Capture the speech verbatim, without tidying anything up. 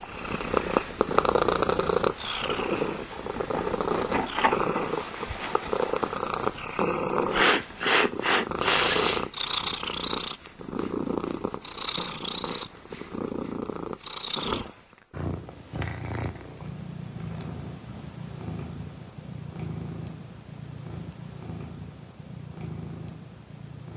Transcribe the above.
(no speech)